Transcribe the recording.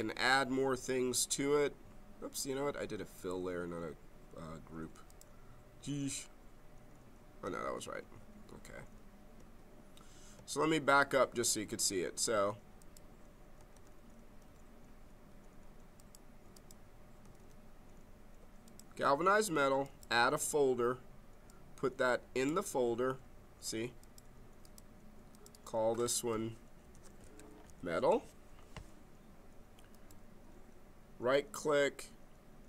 and add more things to it. Oops, you know what? I did a fill layer, not a group. Geesh. Oh no, that was right. Okay. So let me back up just so you could see it. So galvanized metal, add a folder, put that in the folder, see? Call this one metal. Right click,